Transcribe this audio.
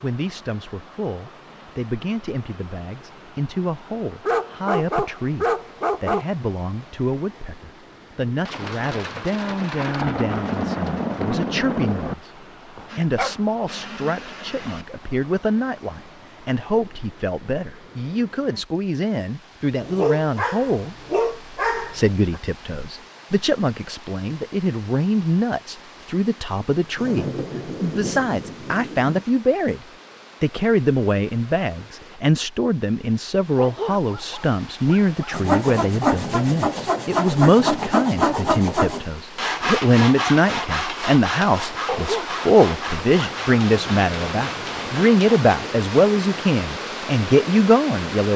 When these stumps were full, they began to empty the bags into a hole high up a tree that had belonged to a woodpecker. The nuts rattled down, down, down inside. There was a chirping noise, and a small striped chipmunk appeared with a nightlight and hoped he felt better. "You could squeeze in through that little round hole," said Goody Tiptoes. The chipmunk explained that it had rained nuts through the top of the tree. "Besides, I found a few buried." They carried them away in bags and stored them in several hollow stumps near the tree where they had built their nest. It was most kind to Timmy Tiptoes. It lent him its nightcap, and the house was full of provisions. "Bring this matter about. Bring it about as well as you can, and get you going, you little